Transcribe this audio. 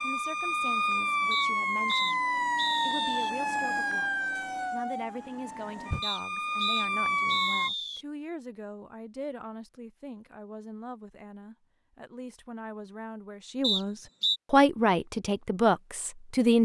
In the circumstances which you have mentioned, it would be a real stroke of luck, now that everything is going to the dogs and they are not doing well. 2 years ago, I did honestly think I was in love with Anna, at least when I was round where she was. Quite right to take the books to the